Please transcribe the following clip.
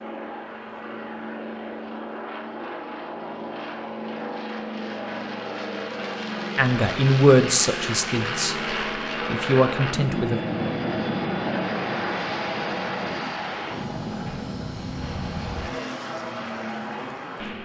Anger in words such as these. If you are content with